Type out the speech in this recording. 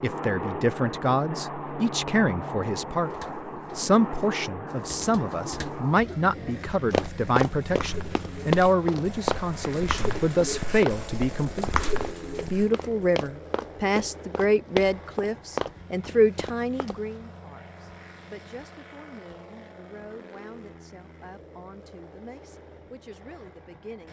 if there be different gods, each caring for his part, some portion of some of us might not be covered with divine protection, and our religious consolation would thus fail to be complete. Beautiful river, past the great red cliffs and through tiny green parks. But just before noon, the road wound itself up onto the mesa, which is really the beginning